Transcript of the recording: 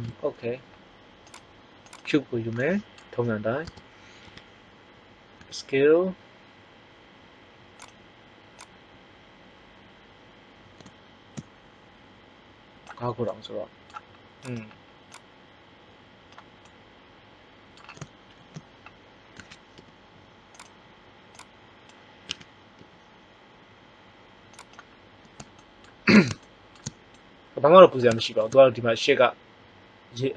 OK， cube 佢叫咩？同樣大 ，scale。가구랑스러. 방어로 보세요. 시가 또 디마 시가